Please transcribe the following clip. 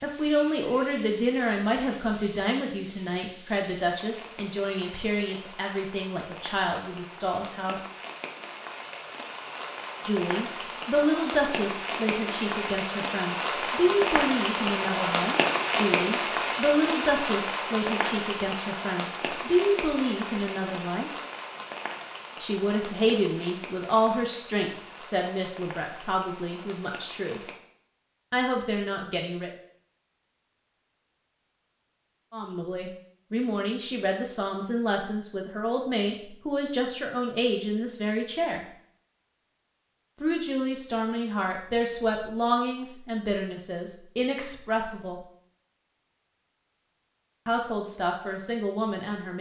"If we'd only ordered the dinner I might have come to dine with you tonight," cried the Duchess, enjoying peering into everything like a child with its doll's house. "Julie," the little Duchess laid her cheek against her friend's, "do you believe in another life?" "Julie," the little Duchess laid her cheek against her friend's, "do you believe in another life?" "She would have hated me with all her strength," said Miss Le Breton, probably with much truth. "I hope they're not getting rich." Abominably. Every morning she read the Psalms in lessons with her old maid, who was just her own age in this very chair. Through Julie's stormy heart there swept longings and bitternesses inexpressible. Household stuff for a single woman and her